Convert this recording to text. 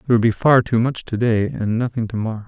There would be far too much today and nothing tomorrow.